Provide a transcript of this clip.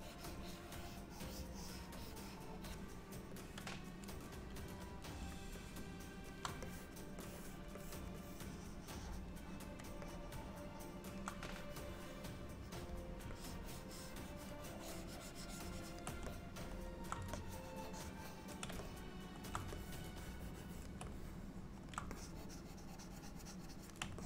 (no speech)